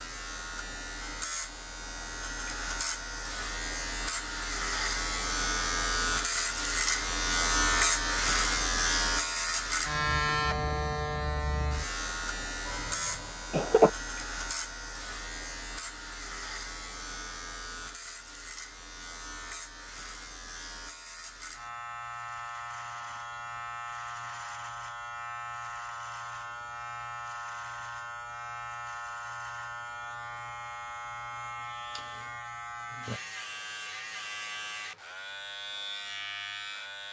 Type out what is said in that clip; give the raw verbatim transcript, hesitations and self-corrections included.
(no speech)